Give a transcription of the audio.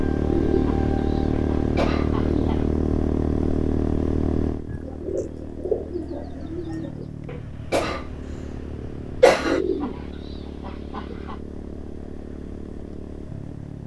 (no speech)